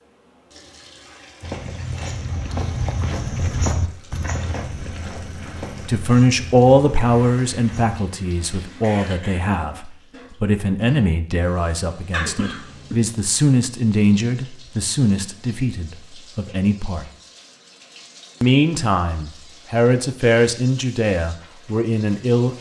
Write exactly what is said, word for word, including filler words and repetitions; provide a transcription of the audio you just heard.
To furnish all the powers and faculties with all that they have. But if an enemy dare rise up against it, it is the soonest endangered, the soonest defeated of any part. Meantime, Herod's affairs in Judea were in an ill